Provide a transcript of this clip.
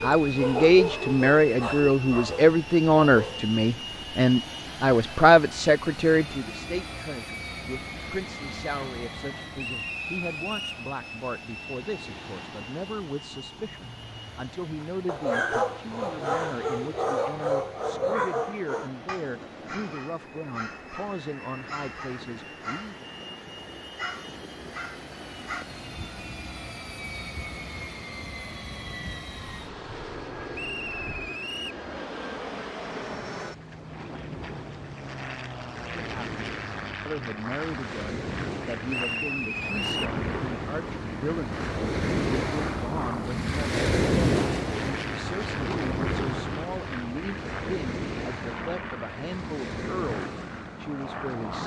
I was engaged to marry a girl who was everything on earth to me, and I was private secretary to the state treasurer with the princely salary of such a position. He had watched Black Bart before this, of course, but never with suspicion, until he noted the peculiar manner in which the animal skirted here and there through the rough ground, pausing on high places. Had married again, that he had been the keystone of the arch villainy which was gone when so sleeping with so small and mean a thing as the theft of a handful of pearls, she was fairly